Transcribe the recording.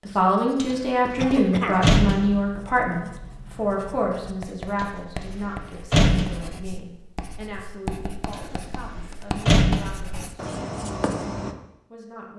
The following Tuesday afternoon brought to my New York apartment, for of course Mrs. Raffles did not give such a name, an absolutely false copy of Mrs. Raffles was not